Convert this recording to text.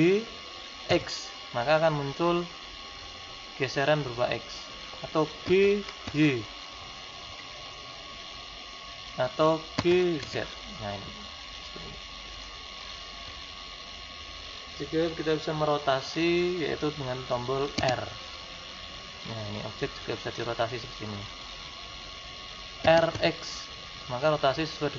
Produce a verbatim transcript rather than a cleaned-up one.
X, maka akan muncul geseran berupa X, atau G Y, atau G Z. Nah ini juga kita bisa merotasi, yaitu dengan tombol R. Nah ini objek juga bisa dirotasi seperti ini, R X, maka rotasi sesuai dengan